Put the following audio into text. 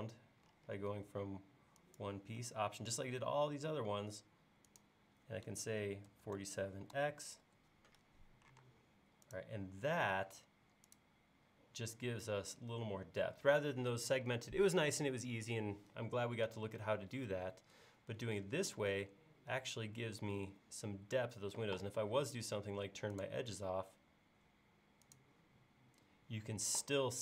by going from one piece option, just like you did all these other ones, and I can say 47x. All right, and that just gives us a little more depth rather than those segmented. It was nice and it was easy, and I'm glad we got to look at how to do that. But doing it this way actually gives me some depth of those windows. And if I was to do something like turn my edges off, you can still